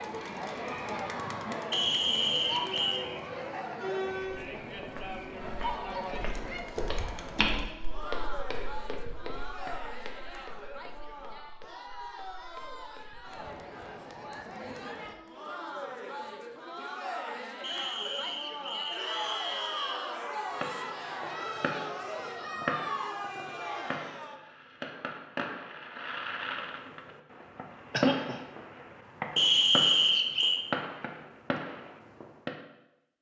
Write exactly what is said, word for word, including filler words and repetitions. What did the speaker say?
(no speech)